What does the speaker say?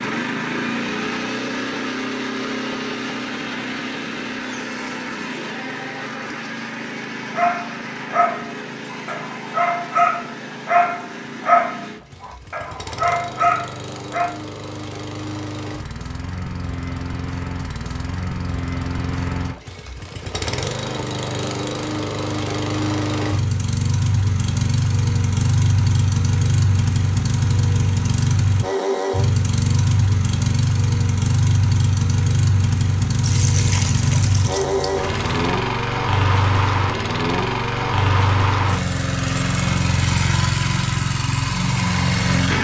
(no speech)